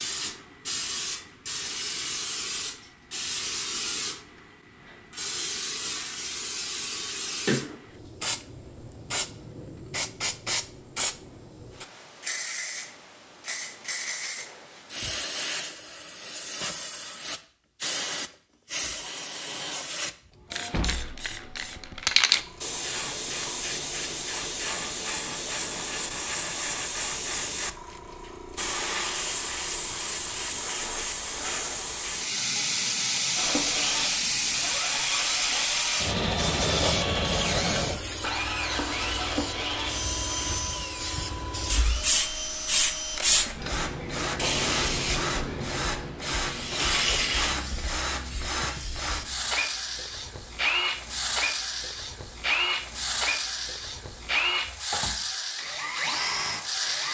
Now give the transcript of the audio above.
(no speech)